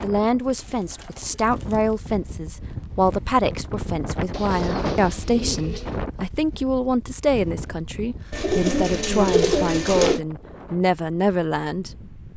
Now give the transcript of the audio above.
The land was fenced with stout rail fences, while the paddocks were fenced with wire. We are stationed. I think you will want to stay in this country instead of trying to find gold in Never Never Land."